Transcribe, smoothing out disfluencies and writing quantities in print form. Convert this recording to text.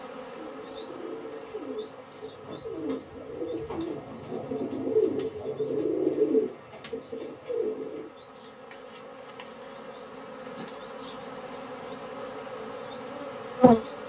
(no speech)